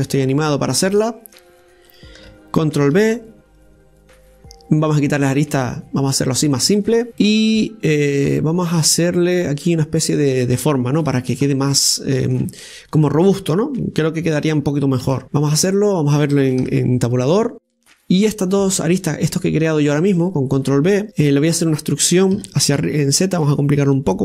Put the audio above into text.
Estoy animado para hacerla. Control B. Vamos a quitar las aristas, vamos a hacerlo así más simple. Y vamos a hacerle aquí una especie de forma, ¿no? Para que quede más como robusto, ¿no? Creo que quedaría un poquito mejor. Vamos a hacerlo, vamos a verlo en tabulador. Y estas dos aristas, estos que he creado yo ahora mismo, con Control B, le voy a hacer una extrusión hacia en Z, vamos a complicarlo un poco.